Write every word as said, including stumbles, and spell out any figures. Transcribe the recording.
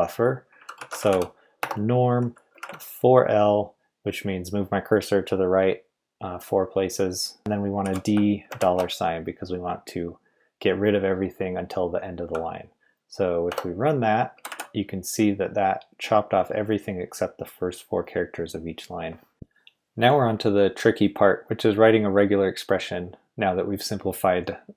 buffer. So norm for L, which means move my cursor to the right uh, four places. And then we want a D dollar sign because we want to get rid of everything until the end of the line. So if we run that, you can see that that chopped off everything except the first four characters of each line. Now we're on to the tricky part, which is writing a regular expression now that we've simplified